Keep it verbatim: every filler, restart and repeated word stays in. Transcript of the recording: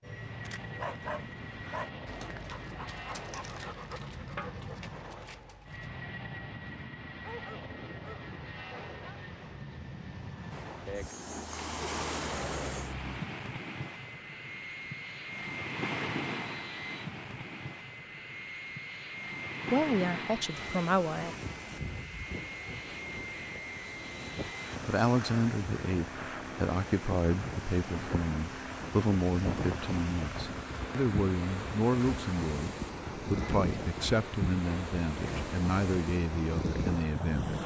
Correct. Well, we are hatched from our egg. But Alexander the Eighth had occupied the papal throne little more than fifteen months. Neither William nor Luxembourg would fight except to an advantage, and neither gave the other any advantage.